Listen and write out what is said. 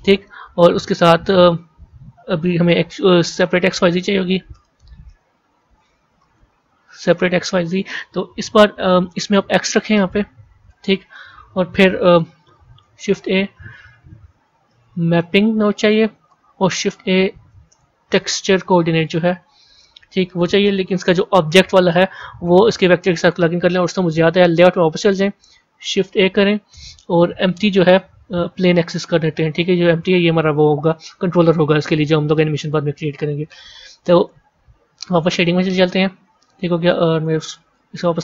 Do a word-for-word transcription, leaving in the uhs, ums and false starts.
ठीक। और उसके साथ अभी हमें एक सेपरेट एक्स वाई जी चाहिए होगी, सेपरेट एक्स वाई जी। तो इस बार इसमें आप एक्स रखें यहाँ पे, ठीक। और फिर शिफ्ट ए मैपिंग नोड चाहिए और शिफ्ट ए टेक्सचर कोऑर्डिनेट जो है, ठीक, वो चाहिए। लेकिन इसका जो ऑब्जेक्ट वाला है वो इसके वेक्टर के साथ प्लग इन कर लें। और उसका मुझे याद है, लेआउट में वापस चल जाएं, शिफ्ट ए करें और एम्प्टी जो है प्लेन एक्सेस कर देते हैं, ठीक है। जो एम्प्टी है ये हमारा वो होगा, कंट्रोलर होगा इसके लिए, जो हम लोग एनिमेशन बाद में क्रिएट करेंगे। तो वापस शेडिंग में चलते हैं, ठीक हो गया। और मैं इसको वापस